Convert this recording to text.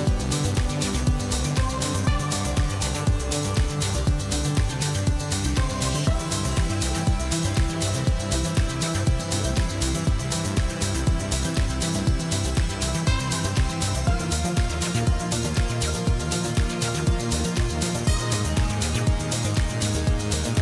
(no speech)